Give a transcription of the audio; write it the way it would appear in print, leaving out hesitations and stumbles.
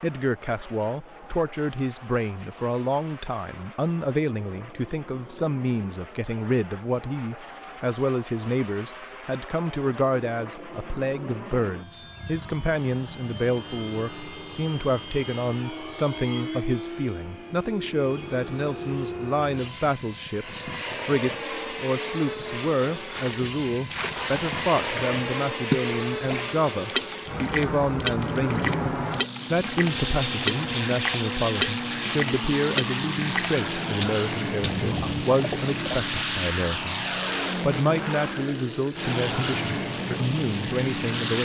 Edgar Caswall tortured his brain for a long time, unavailingly, to think of some means of getting rid of what he, as well as his neighbors, had come to regard as a plague of birds. His companions in the baleful work seemed to have taken on something of his feeling. Nothing showed that Nelson's line of battleships, frigates, or sloops were, as a rule, better fought than the Macedonian and Java, the Avon and Ranger. That incapacity in national politics should appear as a leading trait in American character was unexpected by Americans, but might naturally result from their conditions for immune to anything in the way